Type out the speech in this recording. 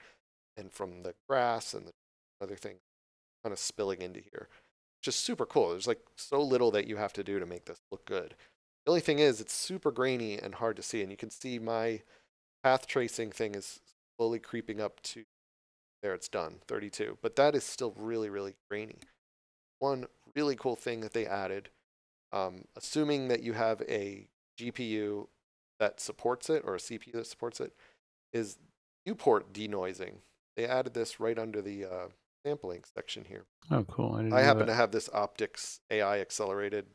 and from the grass and the other things kind of spilling into here. Just super cool. There's like so little that you have to do to make this look good. The only thing is it's super grainy and hard to see, and you can see my path tracing thing is slowly creeping up to there. It's done, 32, but that is still really, really grainy. One really cool thing that they added, assuming that you have a GPU that supports it or a CPU that supports it, is viewport denoising. They added this right under the sampling section here. Oh, cool. I happen to have this OptiX AI accelerated